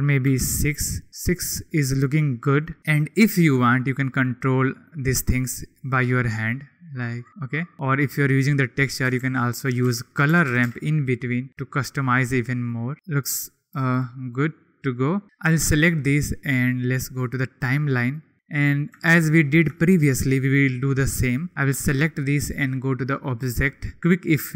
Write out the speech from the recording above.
maybe 6 is looking good. And if you want, you can control these things by your hand, like, okay, or if you're using the texture, you can also use color ramp in between to customize even more. Looks good to go. I'll select this and let's go to the timeline. And as we did previously, we will do the same. I will select this and go to the object, quick effect.